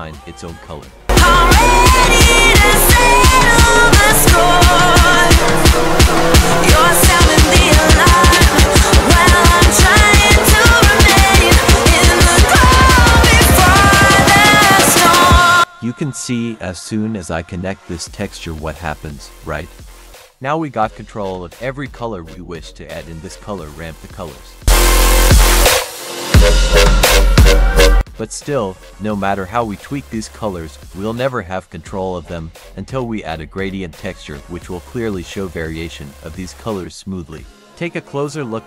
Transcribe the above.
its own color. You can see as soon as I connect this texture what happens, right? Now we got control of every color we wish to add in this color ramp the colors. But still, no matter how we tweak these colors, we'll never have control of them until we add a gradient texture which will clearly show variation of these colors smoothly. Take a closer look